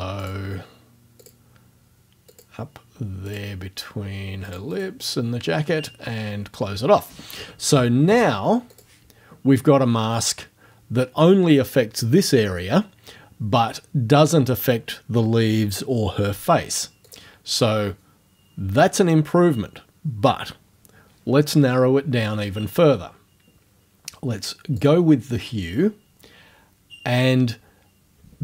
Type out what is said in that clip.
up there between her lips and the jacket, and close it off. So now we've got a mask that only affects this area, but doesn't affect the leaves or her face. So that's an improvement, but let's narrow it down even further. Let's go with the hue, and